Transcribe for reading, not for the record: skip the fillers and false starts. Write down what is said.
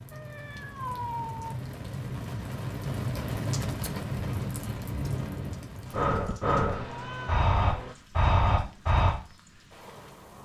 (no speech)